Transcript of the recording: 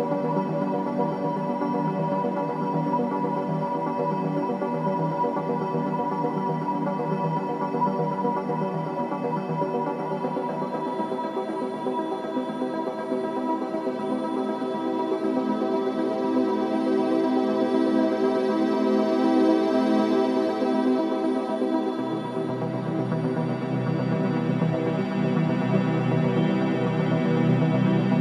(no speech)